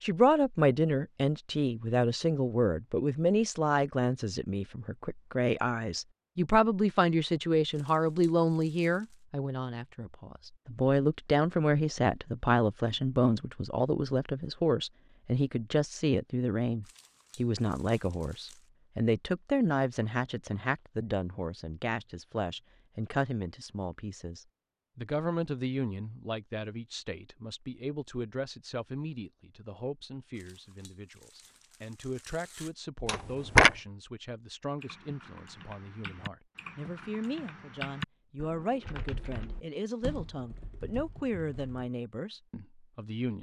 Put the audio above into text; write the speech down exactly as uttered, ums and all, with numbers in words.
She brought up my dinner and tea without a single word, but with many sly glances at me from her quick gray eyes. "You probably find your situation horribly lonely here," I went on after a pause. The boy looked down from where he sat to the pile of flesh and bones which was all that was left of his horse, and he could just see it through the rain. He was not like a horse. And they took their knives and hatchets and hacked the dun horse and gashed his flesh and cut him into small pieces. "The government of the Union, like that of each state, must be able to address itself immediately to the hopes and fears of individuals, and to attract to its support those passions which have the strongest influence upon the human heart." "Never fear me, Uncle John. You are right, my good friend. It is a little tongue, but no queerer than my neighbor's." "Of the Union.